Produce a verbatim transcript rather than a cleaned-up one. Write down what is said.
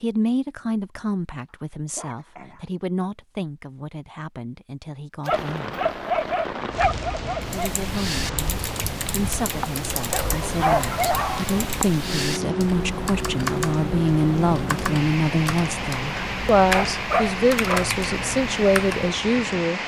He had made a kind of compact with himself that he would not think of what had happened until he got home. He was at home, and suffered himself and said, I don't think there was ever much question of our being in love with one another, was there? Was, whose vividness was accentuated as usual